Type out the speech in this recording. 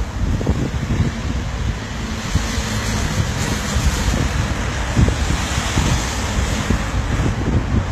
(no speech)